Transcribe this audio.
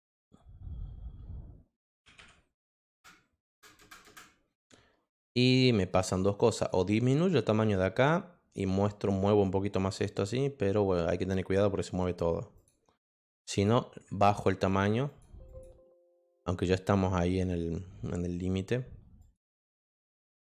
Y me pasan dos cosas. O disminuyo el tamaño de acá y muevo un poquito más esto así. Pero bueno, hay que tener cuidado porque se mueve todo. Si no, bajo el tamaño. Aunque ya estamos ahí en el límite.